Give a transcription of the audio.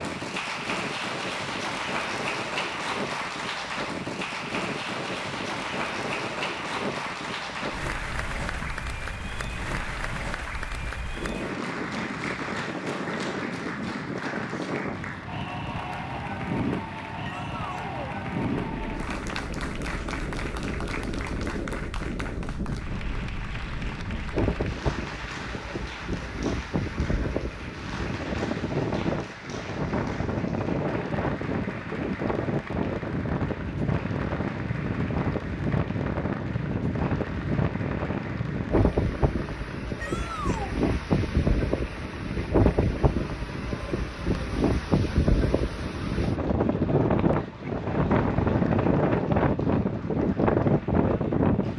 (no speech)